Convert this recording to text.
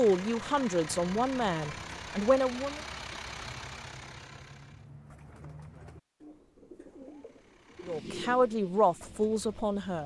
All you hundreds on one man, and when a woman... Your cowardly wrath falls upon her.